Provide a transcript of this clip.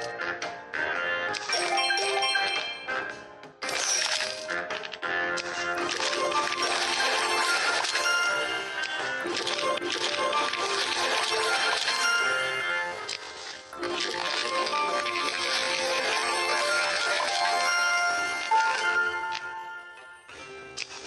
(no speech)